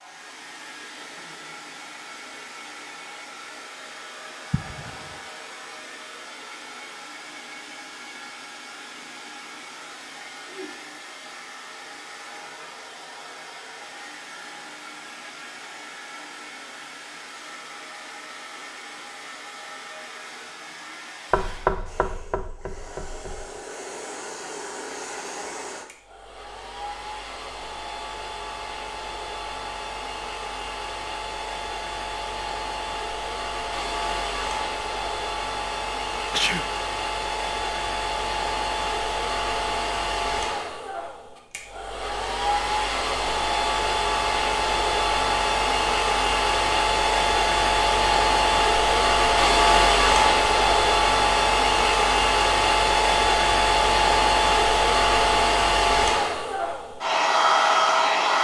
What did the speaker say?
(no speech)